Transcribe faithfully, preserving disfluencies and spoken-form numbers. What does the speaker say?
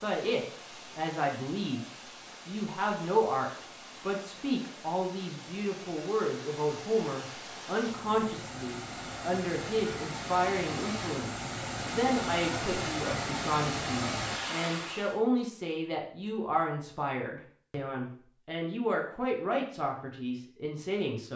But if, as I believe, you have no art, but speak all these beautiful words about Homer unconsciously under his inspiring influence, then I acquit you of dishonesty, and shall only say that you are inspired. And you are quite right, Socrates, in saying so.